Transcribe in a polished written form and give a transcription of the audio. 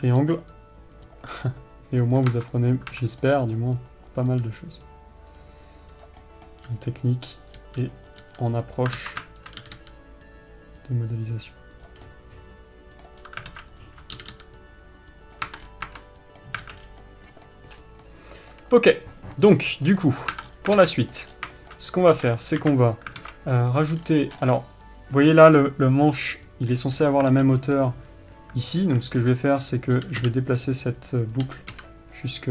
Triangle. Et au moins vous apprenez, j'espère, du moins, pas mal de choses. En technique et en approche de modélisation. Ok, donc du coup, pour la suite, ce qu'on va faire, c'est qu'on va rajouter... Alors, vous voyez là, le manche, il est censé avoir la même hauteur ici. Donc ce que je vais faire, c'est que je vais déplacer cette boucle jusque